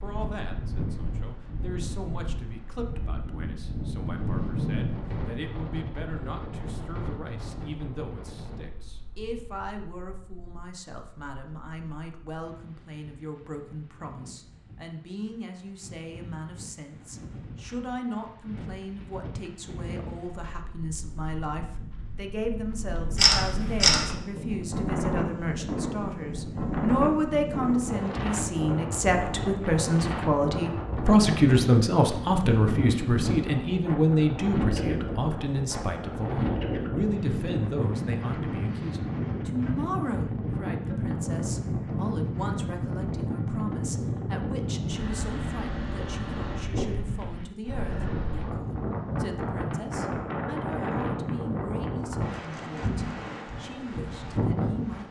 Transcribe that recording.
For all that, said Sancho, there is so much to be clipped about Duenas, so my barber said, that it would be better not to stir the rice, even though it sticks. If I were a fool myself, madam, I might well complain of your broken promise. And being, as you say, a man of sense, should I not complain of what takes away all the happiness of my life? They gave themselves 1,000 aires and refused to visit other merchants' daughters, nor would they condescend to be seen except with persons of quality. Prosecutors themselves often refuse to proceed, and even when they do proceed, often in spite of the law, really defend those they ought to be accusing. Tomorrow, cried the princess, all at once recollecting her promise, at which she was so frightened that she thought she should have fallen to the earth. Said the princess, and her heart being greatly softened towards him, she wished that he might